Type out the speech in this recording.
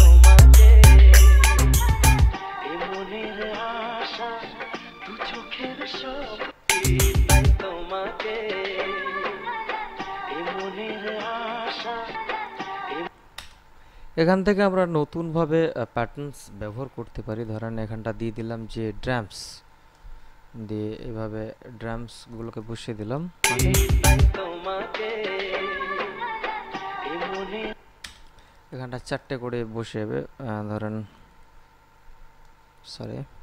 তোমাকে এ মনের আশা দু চোখের শক্তি পাই তোমাকে এ মনের আশা। এখান থেকে আমরা নতুনভাবে প্যাটার্নস ব্যবহার করতে পারি। ধরেন এখানটা দিয়ে দিলাম যে ড্রামস দিয়ে এইভাবে ড্রামসগুলোকে বসিয়ে দিলাম। এখানটা 4টে করে বসে যাবে। ধরেন সরি